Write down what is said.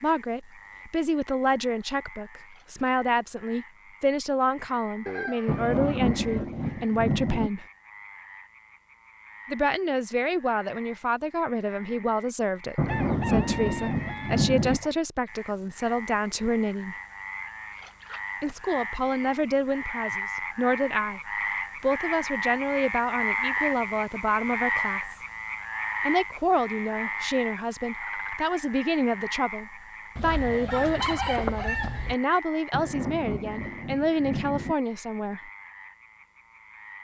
Margaret, busy with a ledger and check book, smiled absently, finished a long column, made an orderly entry, and wiped her pen. "The Breton knows very well that when your father got rid of him he well deserved it," said Teresa, as she adjusted her spectacles and settled down to her knitting. "In school Paula never did win prizes, nor did I. Both of us were generally about on an equal level at the bottom of our class. And they quarreled, you know, she and her husband. That was the beginning of the trouble. Finally the boy went to his grandmother, and now I believe Elsie's married again, and living in California somewhere."